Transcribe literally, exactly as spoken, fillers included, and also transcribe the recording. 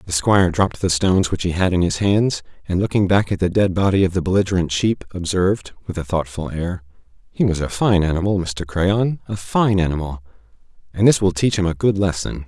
The squire dropped the stones which he had in his hands, and looking back at the dead body of the belligerent sheep, observed, with a thoughtful air, "He was a fine animal, Mister Crayon, a fine animal, and this will teach him a good lesson."